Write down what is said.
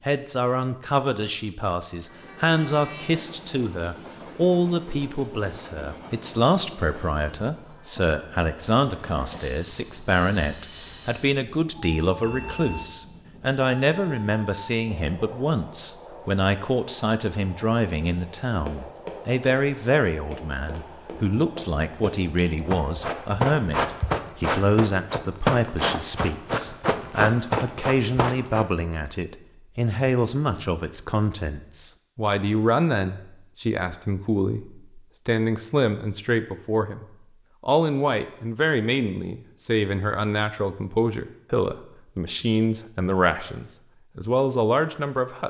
Heads are uncovered as she passes, hands are kissed to her, all the people bless her. Its last proprietor, Sir Alexander Carstairs, 6th Baronet, had been a good deal of a recluse, and I never remember seeing him but once, when I caught sight of him driving in the town. A very, very old man, who looked like what he really was, a hermit. He blows at the pipe as she speaks, and, occasionally bubbling at it, inhales much of its contents. "Why do you run, then?" she asked him coolly, standing slim and straight before him, all in white and very maidenly, save in her unnatural composure. Pilla, the machines, and the rations, as well as a large number of huts